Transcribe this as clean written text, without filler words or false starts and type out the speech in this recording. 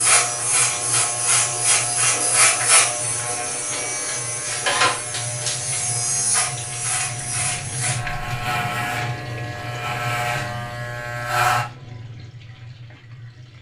(no speech)